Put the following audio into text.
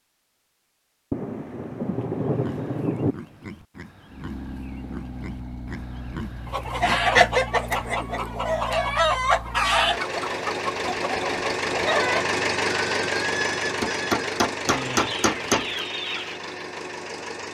(no speech)